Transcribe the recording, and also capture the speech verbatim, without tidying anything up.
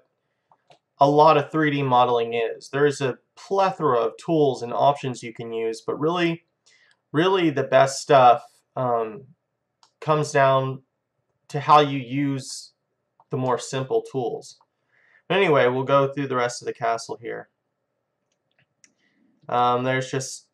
a lot of three D modeling is. There's a plethora of tools and options you can use, but really, really the best stuff um, comes down to how you use the more simple tools. But anyway, we'll go through the rest of the castle here. Um, there's just